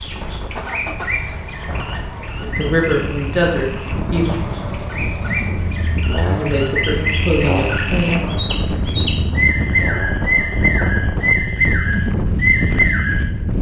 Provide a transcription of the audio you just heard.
The river from the desert, even. When they put it on the thing.